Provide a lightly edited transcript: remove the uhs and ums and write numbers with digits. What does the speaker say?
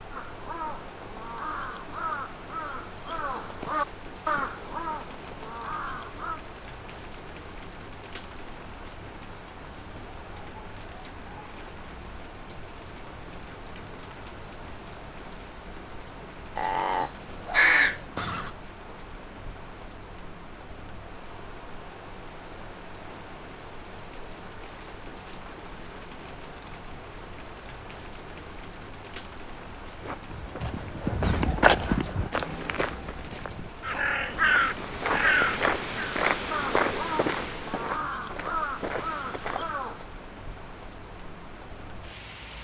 (no speech)